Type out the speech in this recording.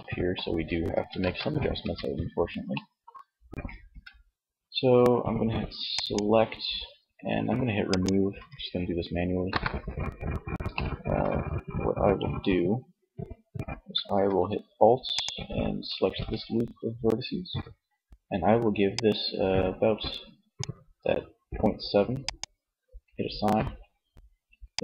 here, so we do have to make some adjustments, unfortunately. So I'm going to hit select, and I'm going to hit remove. I'm just going to do this manually. What I will do is I will hit Alt and select this loop of vertices, and I will give this about that 0.7, hit assign,